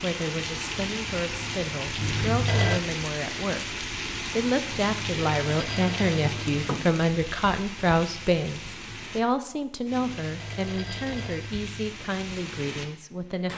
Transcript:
where there was a spinning torque spindle scrolled when women were at work. They looked after Lyra and her nephew from under cotton Frau's bands. They all seemed to know her, and returned her easy, kindly greetings with an